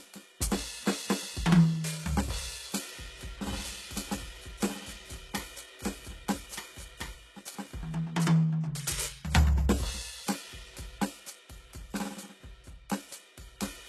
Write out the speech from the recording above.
(no speech)